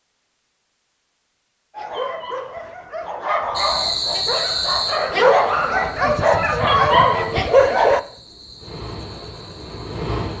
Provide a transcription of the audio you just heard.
(no speech)